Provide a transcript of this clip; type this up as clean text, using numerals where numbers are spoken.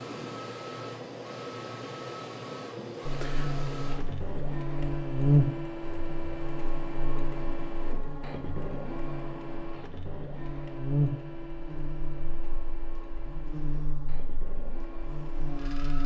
(no speech)